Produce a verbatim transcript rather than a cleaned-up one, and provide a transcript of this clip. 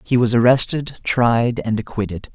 He was arrested, tried, and acquitted.